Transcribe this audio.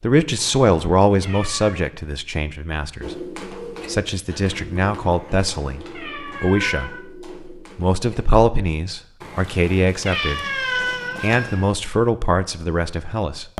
The richest soils were always most subject to this change of masters, such as the district now called Thessaly, Boeotia, most of the Peloponnese, Arcadia excepted, and the most fertile parts of the rest of Hellas.